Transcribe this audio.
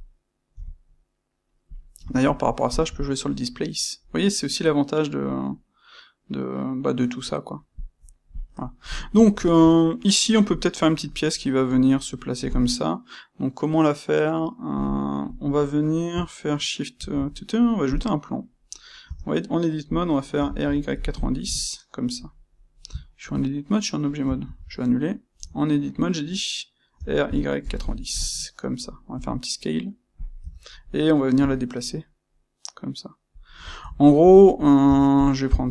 D'ailleurs, par rapport à ça, je peux jouer sur le displace. Vous voyez, c'est aussi l'avantage de tout ça, quoi. Voilà. Donc, ici, on peut peut-être faire une petite pièce qui va venir se placer comme ça. Donc, comment la faire? On va venir faire Shift... on va ajouter un plan. En Edit Mode, on va faire RY90, comme ça. Je suis en Edit Mode, je suis en Objet Mode. Je vais annuler. En Edit Mode, j'ai dit RY90, comme ça. On va faire un petit scale. Et on va venir la déplacer, comme ça. En gros, je vais prendre